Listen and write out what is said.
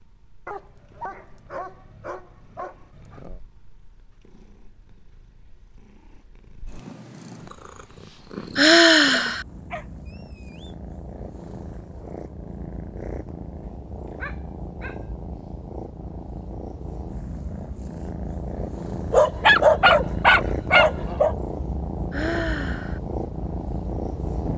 (no speech)